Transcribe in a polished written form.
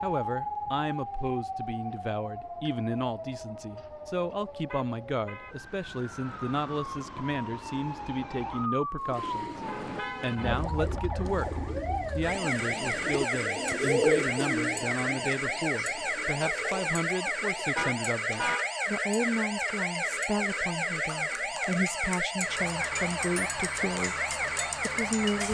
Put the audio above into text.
However, I'm opposed to being devoured, even in all decency, so I'll keep on my guard, especially since the Nautilus's commander seems to be taking no precautions. And now, let's get to work. The islanders were still there, in greater numbers than on the day before, perhaps 500 or 600 of them. The old man's glance fell upon Hagar, and his passion changed from grief to fury. It was merely